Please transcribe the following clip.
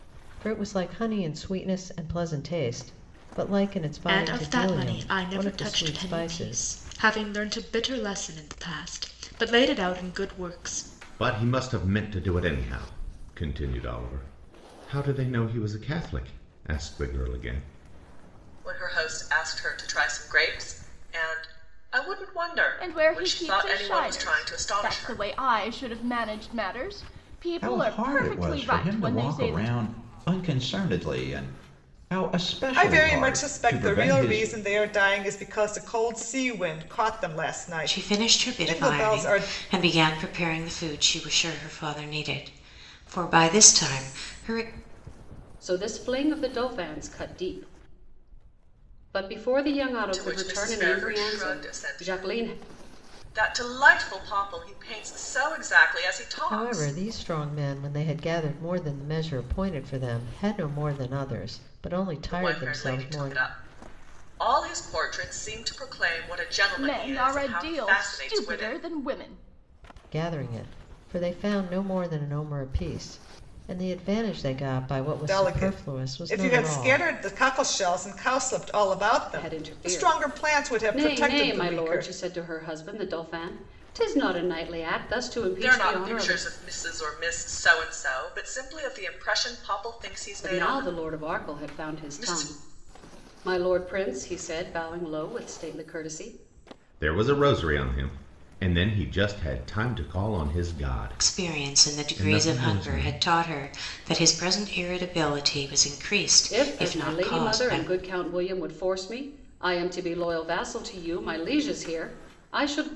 For it was like honey in sweetness and pleasant taste, but like in its binding to Delium, and of that money I never touched a penny piece, having learnt a bitter lesson in the past, but laid it out in good works. But he must have meant to do it anyhow, continued Oliver. How did they know he was a Catholic? Asked the girl again. When her host asked her to try some grapes, and I wouldn't wonder. And where he keeps his shiners. That's the way I should have managed matters. People are perfectly right when they say around unconcernedly, and how especially I very much suspect the real reason they are dying is because the cold sea wind caught them last night. She finished her bit of ironing and began preparing the food she was sure her father needed. For by this time, So this fling of the Dauphins cut deep. But before the young Otto could return an angry answer, Jacqueline... That delightful Popple he paints so exactly as he talks. However, these strong men, when they had gathered more than the measure appointed for them, had no more than others, but only tired themselves more. All his portraits seem to proclaim what a gentleman he is and how he fascinates stupider than women. Gathering it, for they found no more than an omer apiece, and the advantage they got by what was superfluous was if you had scattered the cockle shells and cowslipped all about them, the stronger plants would have protected the weaker. Nay, my lord, she said to her husband, the Dauphin, 'tis not a knightly act thus to impeach the honor of... They're not pictures of Mrs. or Miss so-and-so, but simply of the impression Popple thinks he's made on them. Now the Lord of Arkell had found his tongue. My Lord Prince, he said, bowing low with stately courtesy. There was a rosary on him. And then he just had time to call on his God. Experience in the degrees of hunger had taught her that his present irritability was increased, if not caused. Lady Mother and good Count William would force me, I am to be loyal vassal to you, my lieges here, I should